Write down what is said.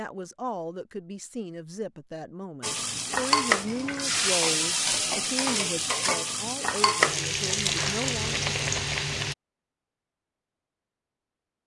That was all that could be seen of Zip at that moment. During his numerous rolls, the candy had spread all over him until he was no longer